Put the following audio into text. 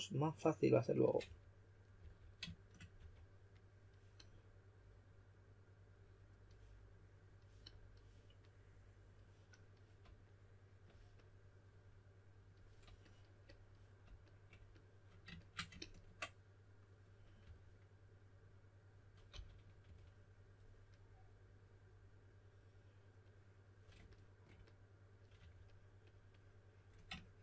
Más fácil va a ser luego.